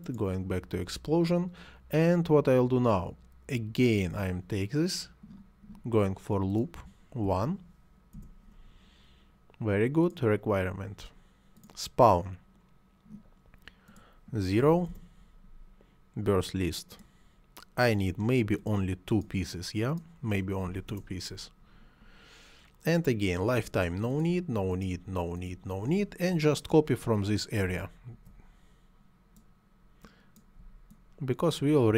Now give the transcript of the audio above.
going back to explosion. And what I'll do now, again, I'm take this, going for loop 1. Very good. Requirement. Spawn 0. Burst list. I need maybe only 2 pieces, yeah? Maybe only 2 pieces. And again, lifetime, no need, no need, no need, no need, and just copy from this area. Because we already